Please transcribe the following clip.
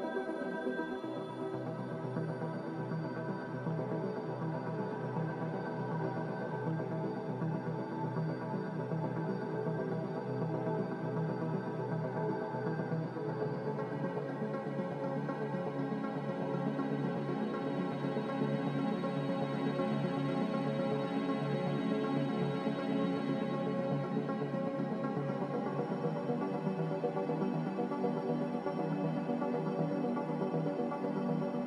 (no speech)